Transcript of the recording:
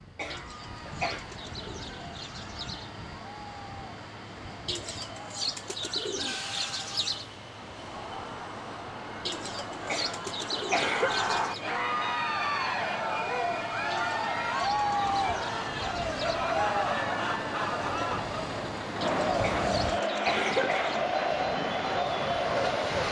(no speech)